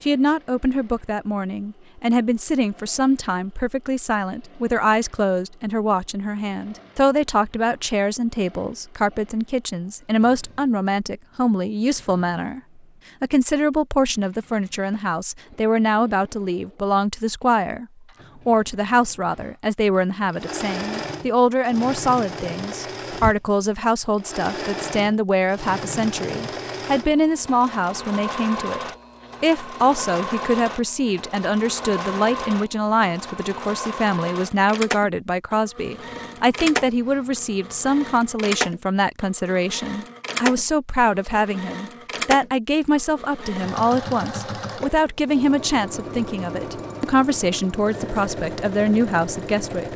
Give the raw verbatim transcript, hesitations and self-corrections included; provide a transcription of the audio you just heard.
She had not opened her book that morning, and had been sitting for some time perfectly silent, with her eyes closed and her watch in her hand. So they talked about chairs and tables, carpets and kitchens, in a most unromantic, homely, useful manner. A considerable portion of the furniture in the house they were now about to leave belonged to the Squire, or to the house rather, as they were in the habit of saying. The older and more solid things, articles of household stuff that stand the wear of half a century, had been in the small house when they came to it. If, also, he could have perceived and understood the light in which an alliance with the De Courcy family was now regarded by Crosbie, I think that he would have received some consolation from that consideration. I was so proud of having him, that I gave myself up to him all at once, without giving him a chance of thinking of it. The conversation towards the prospect of their new house at Guestwick